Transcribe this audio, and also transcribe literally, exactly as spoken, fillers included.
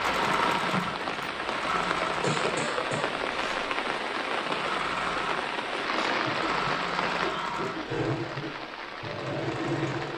(no speech)